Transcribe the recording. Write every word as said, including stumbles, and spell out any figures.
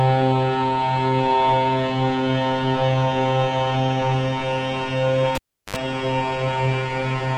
(no speech)